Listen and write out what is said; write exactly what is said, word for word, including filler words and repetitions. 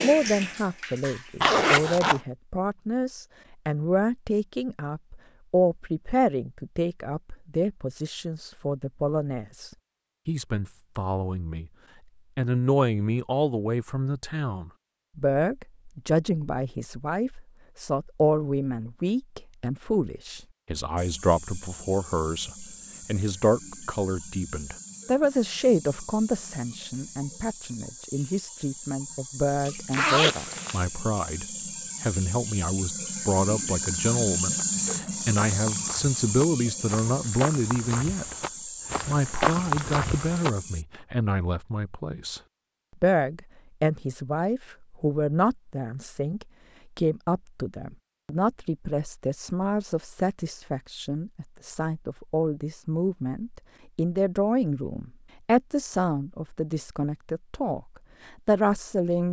More than half the ladies already had partners and were taking up or preparing to take up their positions for the Polonaise. He's been following me and annoying me all the way from the town. Berg, judging by his wife, thought all women weak and foolish. His eyes dropped before hers, and his dark color deepened. There was a shade of condescension and patronage in his treatment of Berg and Vera. My pride. Heaven help me, I was brought up like a gentlewoman, and I have sensibilities that are not blended even yet. My pride got the better of me, and I left my place. Berg and his wife, who were not dancing, came up to them, not repressed their smiles of satisfaction at the sight of all this movement in their drawing room, at the sound of the disconnected talk, the rustling